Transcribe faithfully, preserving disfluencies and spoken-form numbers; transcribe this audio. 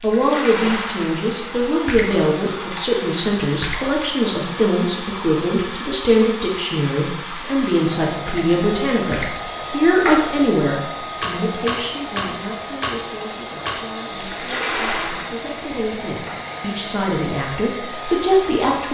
Along with these changes, there will be available at certain centers collections of films equivalent to the Standard Dictionary and the Encyclopedia Britannica. Here, like anywhere, imitation and natural resources are found and presented in each side of the actor suggests the actor